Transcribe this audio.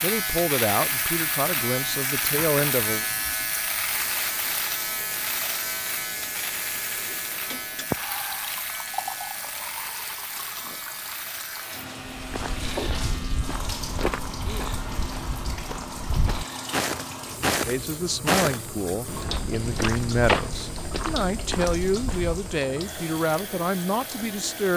Then he pulled it out, and Peter caught a glimpse of the tail end of a... This is the smiling pool in the Green Meadows. Didn't I tell you the other day, Peter Rabbit, that I'm not to be disturbed?